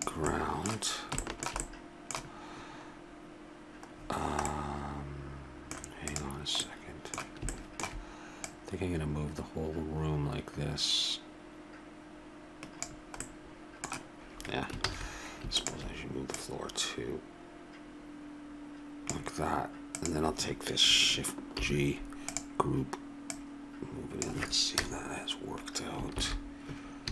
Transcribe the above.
ground. Hang on a second. I think I'm going to move the whole room like this. Yeah, I suppose I should move the floor too. Like that. And then I'll take this Shift G group, move it in. Let's see if that has worked out.